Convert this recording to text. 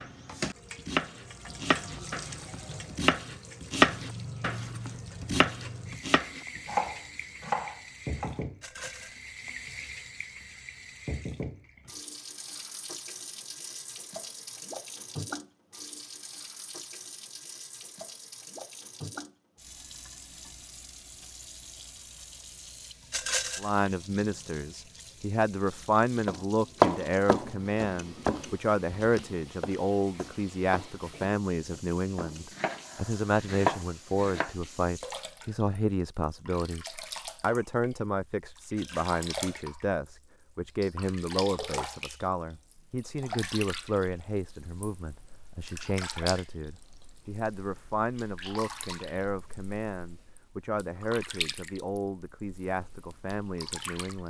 Line of ministers, he had the refinement of look and air of command, which are the heritage of the old ecclesiastical families of New England. As his imagination went forward to a fight, he saw hideous possibilities. I returned to my fixed seat behind the teacher's desk, which gave him the lower place of a scholar. He had seen a good deal of flurry and haste in her movement, as she changed her attitude. He had the refinement of look and air of command, which are the heritage of the old ecclesiastical families of New England.